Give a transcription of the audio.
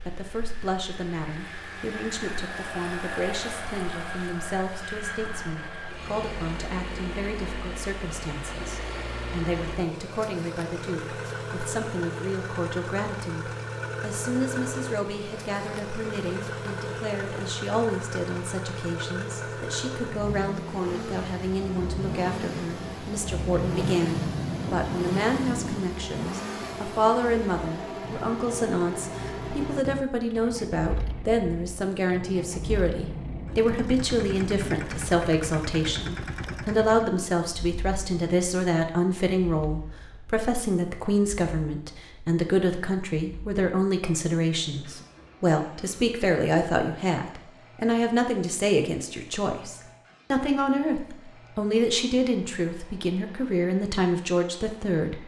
At the first blush of the matter, the arrangement took the form of a gracious tender from themselves to a statesman called upon to act in very difficult circumstances, and they were thanked accordingly by the Duke with something of real cordial gratitude. As soon as Mrs. Roby had gathered up her knitting and declared, as she always did on such occasions, that she could go round the corner without having anyone to look after her, Mr. Wharton began. But when a man has connections, a father and mother, or uncles and aunts, people that everybody knows about, then there is some guarantee of security. They were habitually indifferent to self-exaltation, and allowed themselves to be thrust into this or that unfitting role, professing that the Queen's government and the good of the country were their only considerations. Well, to speak fairly, I thought you had, and I have nothing to say against your choice. Nothing on earth, only that she did in truth begin her career in the time of George III,